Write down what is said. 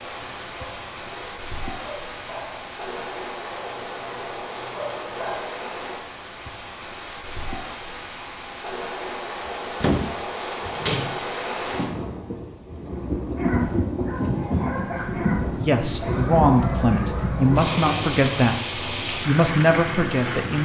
Yes, wronged, Clement. You must not forget that. You must never forget that in